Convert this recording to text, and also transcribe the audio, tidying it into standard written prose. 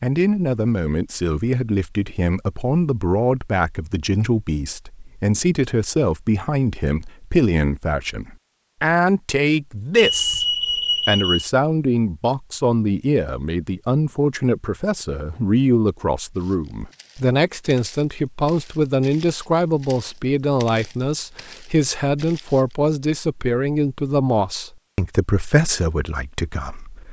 and in another moment Sylvia had lifted him upon the broad back of the gentle beast, and seated herself behind him, pillion fashion. "And take this!" And a resounding box on the ear made the unfortunate Professor reel across the room. The next instant he pounced with an indescribable speed and lightness, his head and forepaws disappearing into the moss. "I think the Professor would like to come,"